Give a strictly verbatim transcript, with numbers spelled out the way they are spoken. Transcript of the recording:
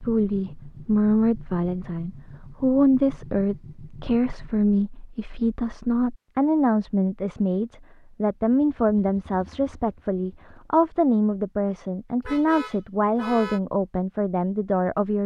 "Truly," murmured Valentine, "who on this earth cares for me if he does not?" An announcement is made. Let them inform themselves respectfully of the name of the person, and pronounce it while holding open for them the door of your